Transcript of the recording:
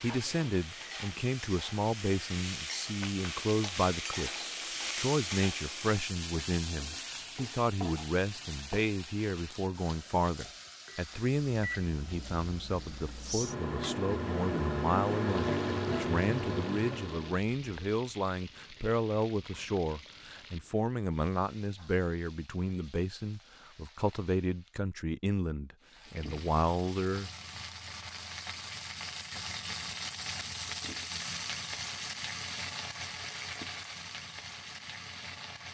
He descended and came to a small basin of sea enclosed by the cliffs. Troy's nature freshened within him. He thought he would rest and bathe here before going farther. At 3 in the afternoon, he found himself at the foot of a slope more than a mile in length, which ran to the ridge of a range of hills lying parallel with the shore and forming a monotonous barrier between the basin of cultivated country inland and the wilder